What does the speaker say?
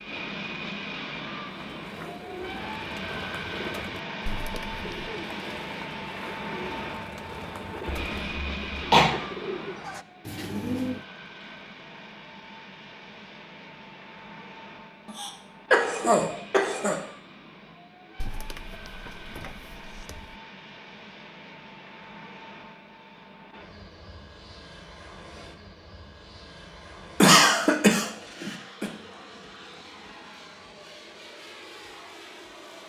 (no speech)